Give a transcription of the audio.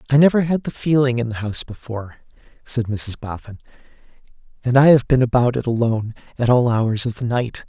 "I never had the feeling in the house before," said Mrs. Boffin, "and I have been about it alone at all hours of the night.